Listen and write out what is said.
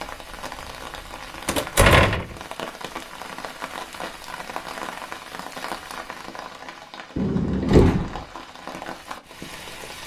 (no speech)